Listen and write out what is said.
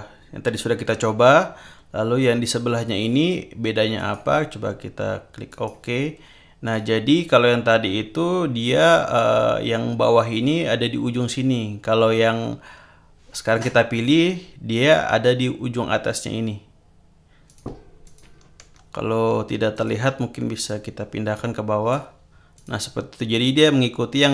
yang tadi sudah kita coba. Lalu yang di sebelahnya ini bedanya apa? Coba kita klik OK. Nah, jadi kalau yang tadi itu dia yang bawah ini ada di ujung sini. Kalau yang sekarang kita pilih, dia ada di ujung atasnya ini. Kalau tidak terlihat mungkin bisa kita pindahkan ke bawah. Nah, seperti itu. Jadi dia mengikuti yang